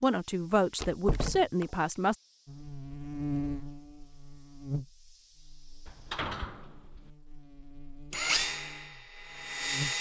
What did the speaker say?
1 or 2 votes that would have certainly passed muster.